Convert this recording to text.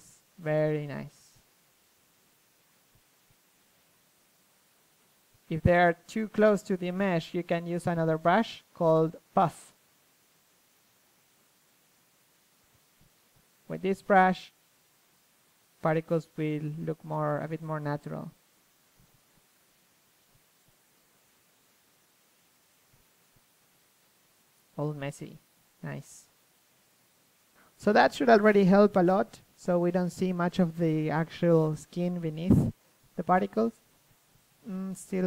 Very nice. If they are too close to the mesh, you can use another brush called Puff. With this brush, particles will look a bit more natural. All messy. Nice. So that should already help a lot, so we don't see much of the actual skin beneath the particles. Still